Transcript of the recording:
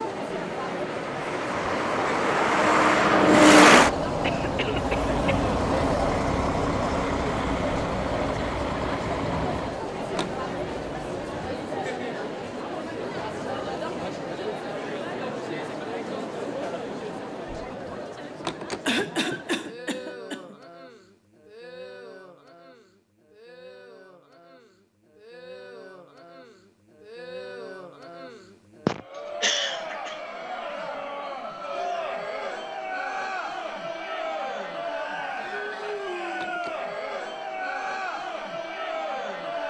(no speech)